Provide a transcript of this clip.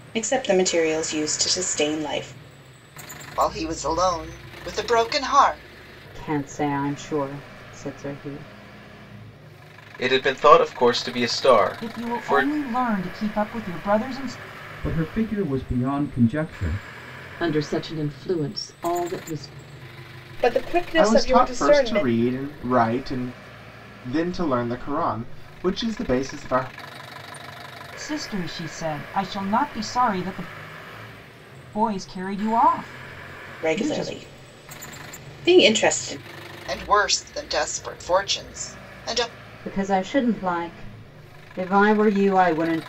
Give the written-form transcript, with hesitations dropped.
except the materials used to sustain life. While he was alone, with a broken heart. Can't say I'm sure, said Sir Hugh. It had been thought, of course, to be a star. If you will only learn to keep up with your brothers and... But her figure was beyond conjecture. Under such an influence, all that was... But the quickness of your discernment... I was taught first to read and write, and then to learn the Quran, which is the basis of our... Sister, she said, I shall not be sorry that the boys carried you off. Regularly. Being interested. And worse than desperate fortunes. And because I shouldn't like. If I were you, I wouldn't